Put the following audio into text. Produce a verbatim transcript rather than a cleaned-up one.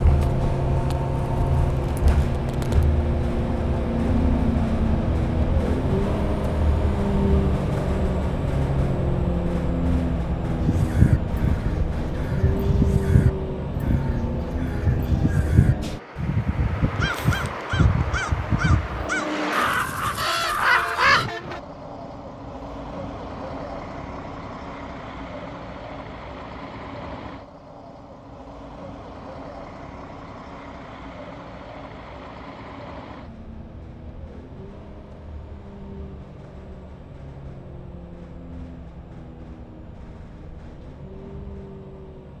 (no speech)